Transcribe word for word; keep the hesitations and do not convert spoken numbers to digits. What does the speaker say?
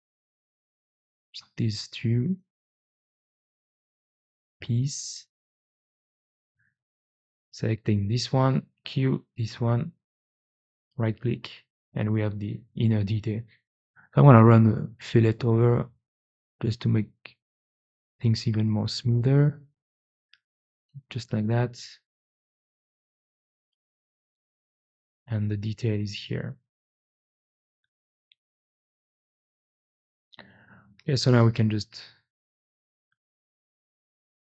these two piece, selecting this one, Q, this one, right click, and we have the inner detail. I want to run a fillet over just to make things even more smoother, just like that. And the detail is here. Okay, so now we can just